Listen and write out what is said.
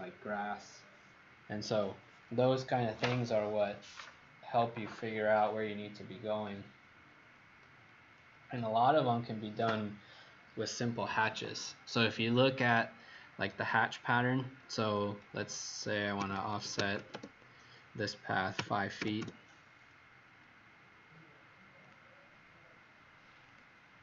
like grass. And so those kind of things are what help you figure out where you need to be going. And a lot of them can be done with simple hatches. So if you look at like the hatch pattern, so let's say I want to offset this path 5 feet.